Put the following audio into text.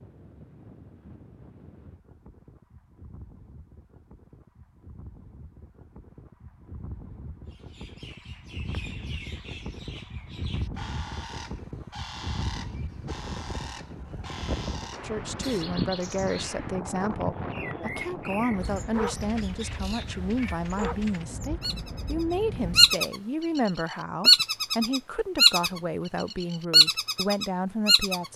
Church too, when Brother Garish set the example. I can't go on without understanding just how much you mean by my being mistaken. You made him stay, you remember how, and he couldn't have got away without being rude. He went down from the piazza